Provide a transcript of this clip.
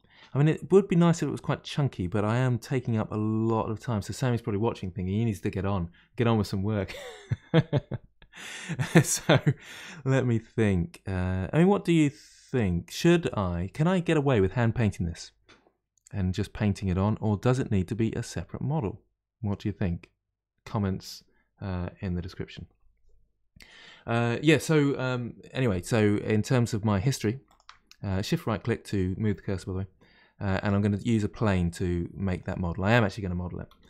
I mean, it would be nice if it was quite chunky, but I am taking up a lot of time. So Sammy's probably watching thinking he needs to get on with some work. So let me think. I mean, what do you think? Can I get away with hand painting this and just painting it on, or does it need to be a separate model? What do you think? Comments in the description. Anyway, so in terms of my history, shift right click to move the cursor, by the way. And I'm going to use a plane to make that model. I am actually going to model it.